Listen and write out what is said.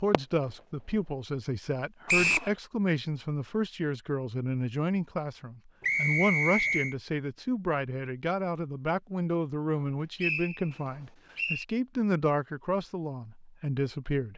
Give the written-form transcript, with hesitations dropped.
Towards dusk, the pupils, as they sat, heard exclamations from the first-year's girls in an adjoining classroom, and one rushed in to say that Sue Bridehead had got out of the back window of the room in which she had been confined, escaped in the dark across the lawn, and disappeared.